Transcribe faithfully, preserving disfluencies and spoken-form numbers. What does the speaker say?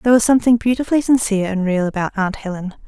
There was something beautifully sincere and real about Aunt Helen,